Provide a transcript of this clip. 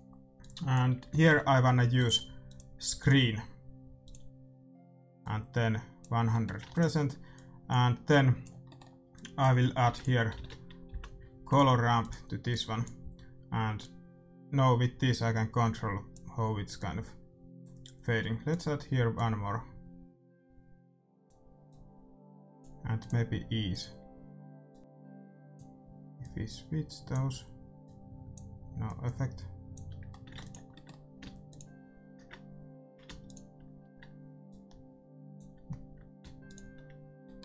And here I wanna use screen. And then 100%. And then I will add here color ramp to this one. And now with this I can control how it's kind of fading. Let's add here one more. And maybe ease. If we switch those, no effect.